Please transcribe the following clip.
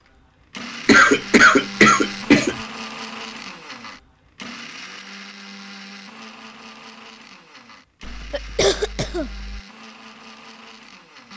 (no speech)